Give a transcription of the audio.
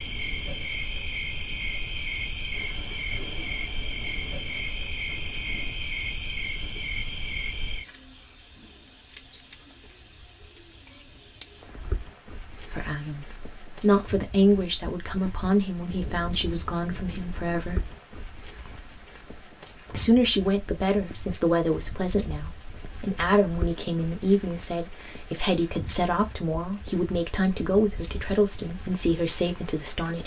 For Adam, not for the anguish that would come upon him when he found she was gone from him for ever. The sooner she went the better, since the weather was pleasant now, and Adam, when he came in the evening, said if Hetty could set off to-morrow he would make time to go with her to Treddleston and see her safe into the Stonish.